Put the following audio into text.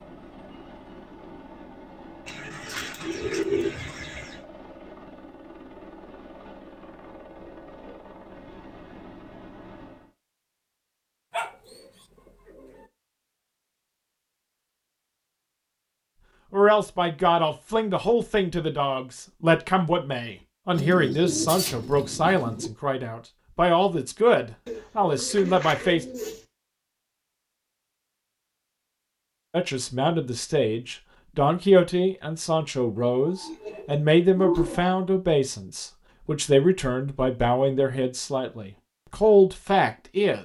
Or else, by God, I'll fling the whole thing to the dogs, let come what may. On hearing this, Sancho broke silence and cried out, "By all that's good, I'll as soon let my face..." Petrus mounted the stage. Don Quixote and Sancho rose and made them a profound obeisance, which they returned by bowing their heads slightly. Cold fact is,